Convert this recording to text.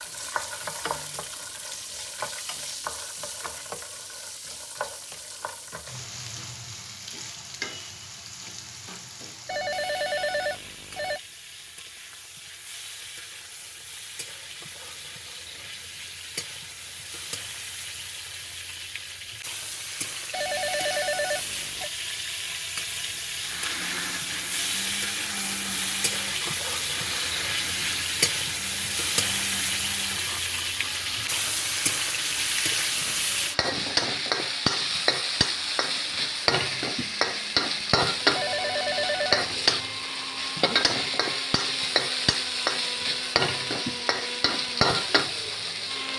(no speech)